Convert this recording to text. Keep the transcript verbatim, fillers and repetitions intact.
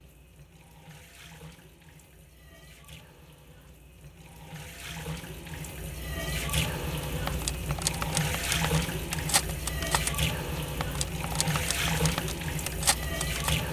(no speech)